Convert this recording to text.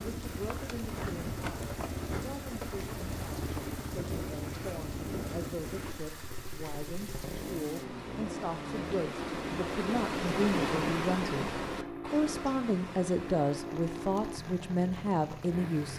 which is broken into 2 in half. Children speak in half, taking their form as those of ships, wagons, tools, and stocks of goods that could not conveniently be rented, corresponding as it does with thoughts which men have in the use